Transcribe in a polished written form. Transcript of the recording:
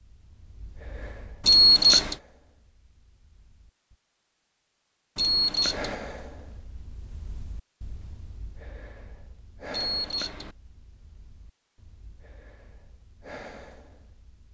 (no speech)